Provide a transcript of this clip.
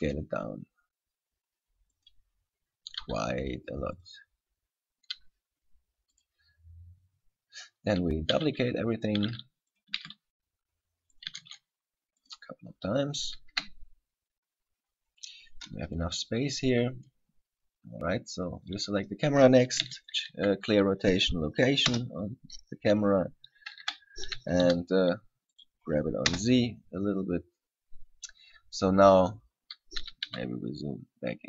scale it down quite a lot. Then we duplicate everything a couple of times. We have enough space here. Alright, so you select the camera next, clear rotation location on the camera, and grab it on Z a little bit. So now maybe we zoom back